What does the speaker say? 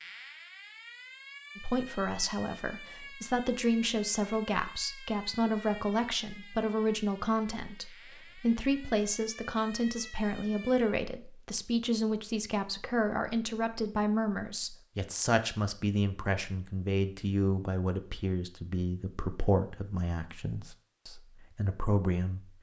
The point for us, however, is that the dream shows several gaps not of recollection, but of original content. In 3 places, the content is apparently obliterated. The speeches in which these gaps occur are interrupted by murmurs. Yet such must be the impression conveyed to you by what appears to be the purport of my actions. An opprobrium